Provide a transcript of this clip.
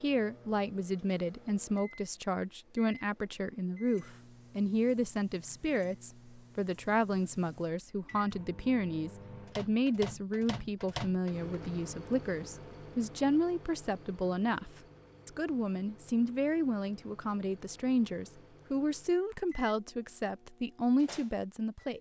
Here light was admitted and smoke discharged through an aperture in the roof, and here the scent of spirits for the traveling smugglers who haunted the Pyrenees had made this rude people familiar with the use of liquors was generally perceptible enough. This good woman seemed very willing to accommodate the strangers, who were soon compelled to accept the only 2 beds in the place.